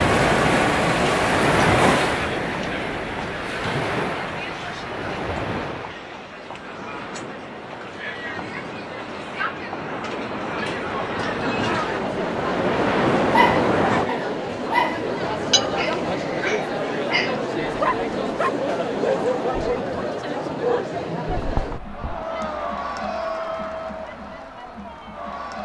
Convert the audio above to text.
(no speech)